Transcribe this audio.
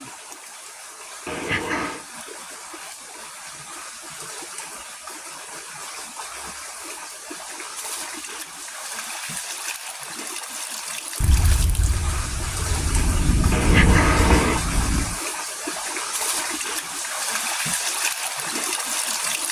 (no speech)